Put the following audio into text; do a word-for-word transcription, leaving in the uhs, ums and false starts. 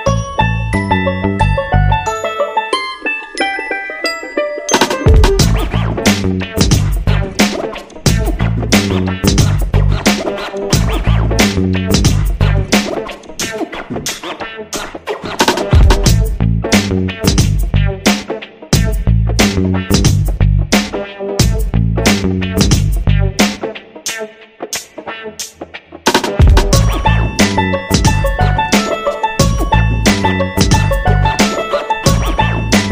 (no speech)